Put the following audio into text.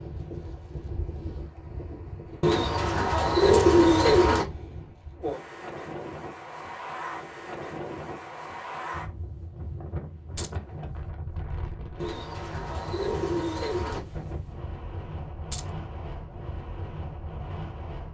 (no speech)